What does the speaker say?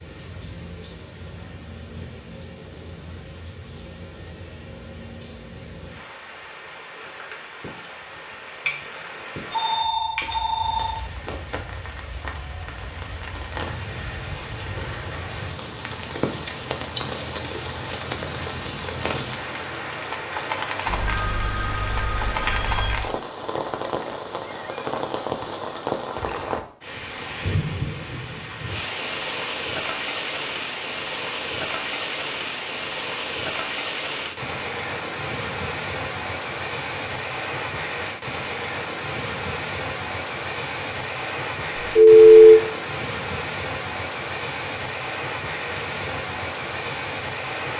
(no speech)